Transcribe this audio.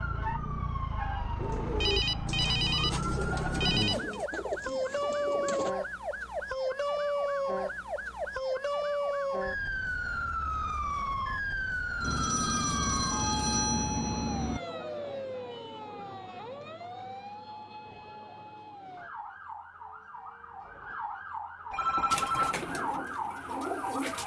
(no speech)